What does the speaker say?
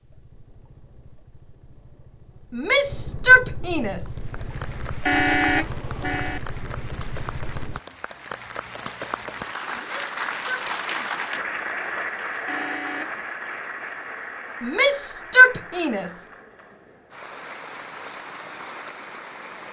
Mr. Penis! Mr. Penis!